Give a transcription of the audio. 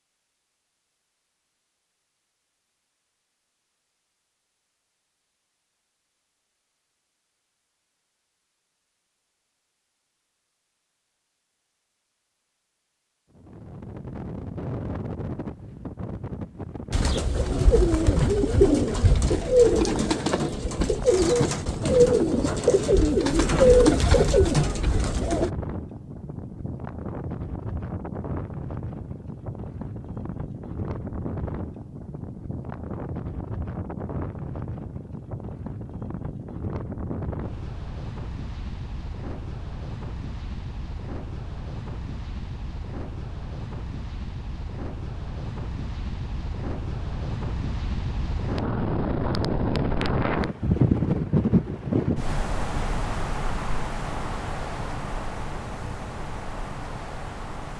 (no speech)